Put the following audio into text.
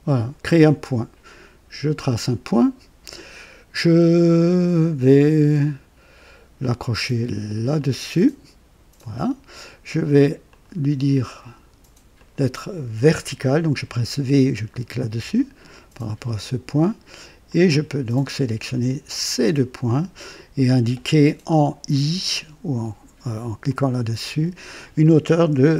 Voilà, créer un point. Je trace un point. Je vais l'accrocher là-dessus. Voilà. Je vais lui dire d'être vertical. Donc je presse V, je clique là-dessus par rapport à ce point. Et je peux donc sélectionner ces deux points et indiquer en I, ou en cliquant là-dessus, une hauteur de